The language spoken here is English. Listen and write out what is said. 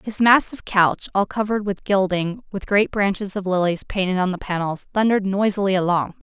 His massive couch, all covered with gilding, with great branches of lilies painted on the panels, thundered noisily along.